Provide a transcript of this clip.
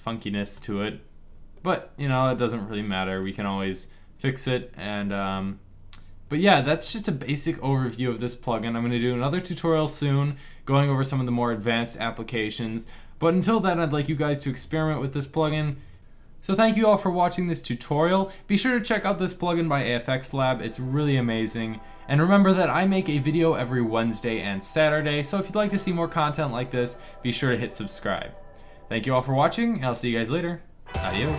funkiness to it. But, you know, it doesn't really matter. We can always fix it. And but yeah, that's just a basic overview of this plugin. I'm going to do another tutorial soon going over some of the more advanced applications. But until then, I'd like you guys to experiment with this plugin. So thank you all for watching this tutorial. Be sure to check out this plugin by AFX Lab. It's really amazing. And remember that I make a video every Wednesday and Saturday. So if you'd like to see more content like this, be sure to hit subscribe. Thank you all for watching, and I'll see you guys later. Adios.